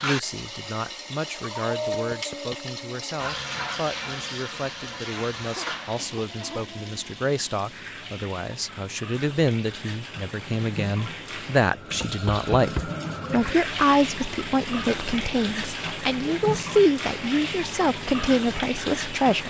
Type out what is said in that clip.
Lucy did not much regard the words spoken to herself, but when she reflected that a word must also have been spoken to Mr. Greystock, otherwise how should it have been that he never came again, that she did not like. "Rub your eyes with the ointment it contains, and you will see that you yourself contain a priceless treasure."